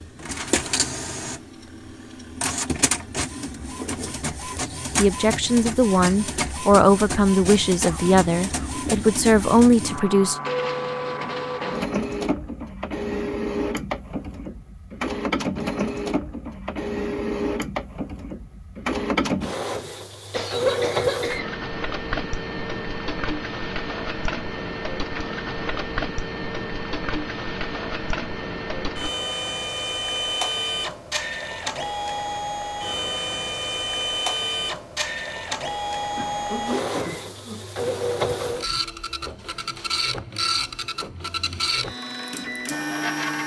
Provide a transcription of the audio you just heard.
the objections of the one, or overcome the wishes of the other, it would serve only to produce